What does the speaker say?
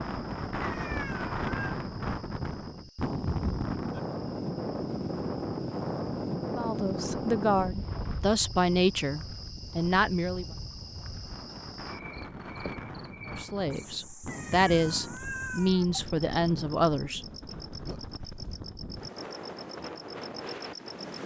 Baldos, the guard. Thus by nature, and not merely by slaves. That is, means for the ends of others.